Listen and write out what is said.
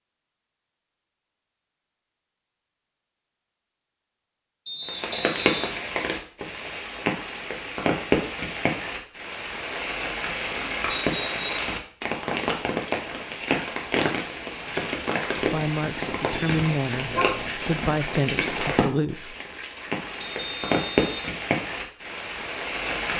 By Mark's determined manner, the bystanders kept aloof.